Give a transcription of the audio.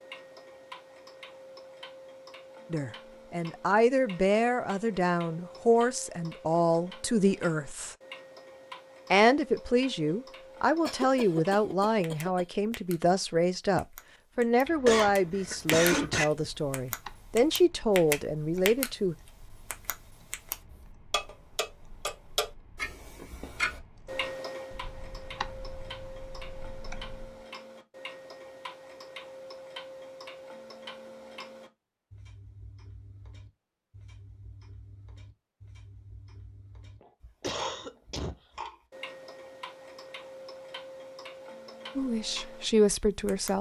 And either bear other down, horse and all, to the earth. And if it please you, I will tell you without lying how I came to be thus raised up, for never will I be slow to tell the story. Then she told and related to Foolish, she whispered to herself.